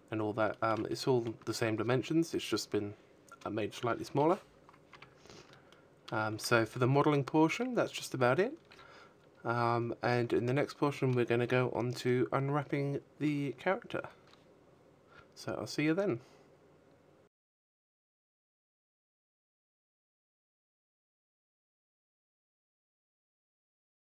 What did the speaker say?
and all that. It's all the same dimensions, it's just been made slightly smaller. So for the modelling portion, that's just about it. And in the next portion we're going to go on to unwrapping the character. So I'll see you then.